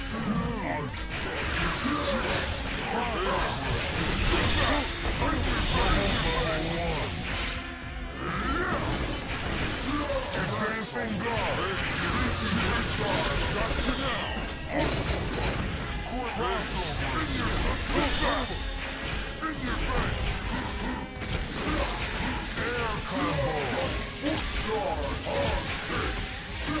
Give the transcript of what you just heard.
(no speech)